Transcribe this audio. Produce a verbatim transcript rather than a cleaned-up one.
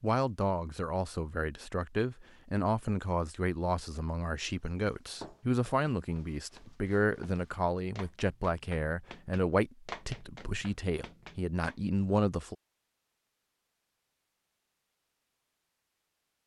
Wild dogs are also very destructive, and often caused great losses among our sheep and goats. He was a fine-looking beast, bigger than a collie, with jet black hair and a white-tipped bushy tail. He had not eaten one of the